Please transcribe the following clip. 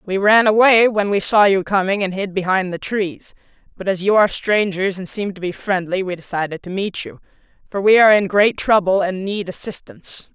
We ran away when we saw you coming and hid behind the trees. But as you are strangers and seem to be friendly, we decided to meet you. For we are in great trouble and need assistance.